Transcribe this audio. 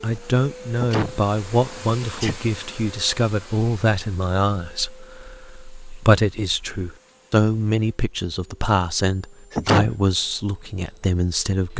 I don't know by what wonderful gift you discovered all that in my eyes, but it is true. So many pictures of the past, and I was looking at them instead of